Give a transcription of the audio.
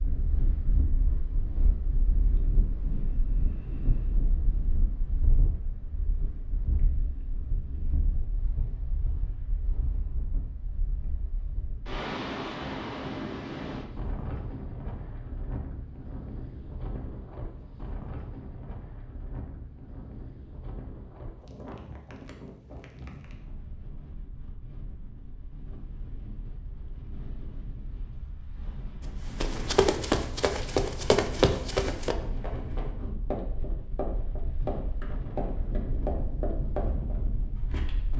(no speech)